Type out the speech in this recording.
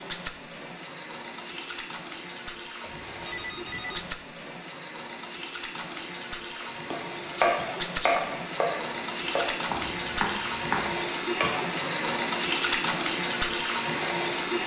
(no speech)